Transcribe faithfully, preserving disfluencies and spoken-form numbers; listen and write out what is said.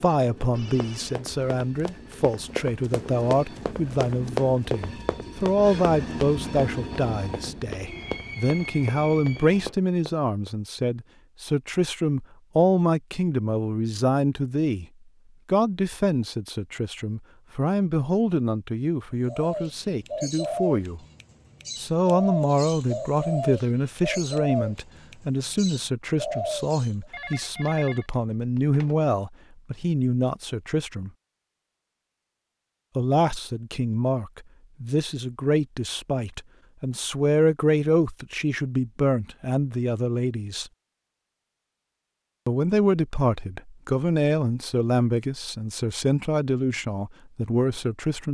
"Fie upon thee," said Sir Andred, "false traitor that thou art, with thine vaunting. For all thy boast thou shalt die this day." Then King Howel embraced him in his arms, and said, "Sir Tristram, all my kingdom I will resign to thee." "God defend," said Sir Tristram, "for I am beholden unto you for your daughter's sake to do for you." So on the morrow they brought him thither in a fisher's raiment, and as soon as Sir Tristram saw him, he smiled upon him and knew him well, but he knew not Sir Tristram. "Alas," said King Mark, "this is a great despite, and swear a great oath that she should be burnt, and the other ladies." So when they were departed, Gouvernail and Sir Lambegus and Sir Centrade de Luchon, that were Sir Tristram's